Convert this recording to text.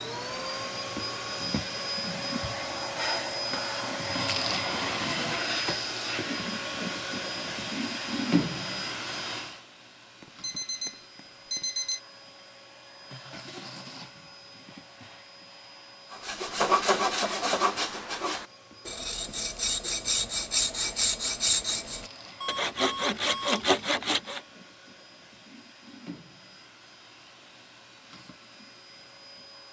(no speech)